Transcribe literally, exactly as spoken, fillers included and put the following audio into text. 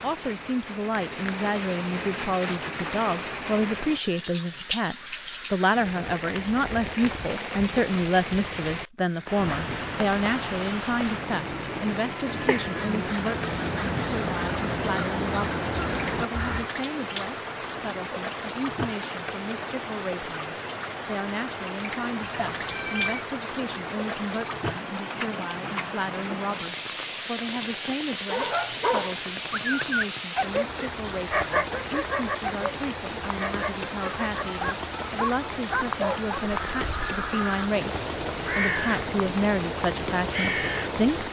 Authors seem to delight in exaggerating the good qualities of the dog, while they depreciate those of the cat. The latter, however, is not less useful, and certainly less mischievous, than the former. They are naturally inclined to theft, and the best education only converts them into servile and flattering goblins. But they have the same address, subtlety, and inclination for mischief or rapine. They are naturally inclined to theft, and the best education only converts them into servile and flattering robbers. For they have the same address, subtlety, and inclination for mischief or rapine. Instances are frequent, I am happy to tell cat readers, of illustrious persons who have been attached to the feline race, and of cats who have merited such attachment. Dink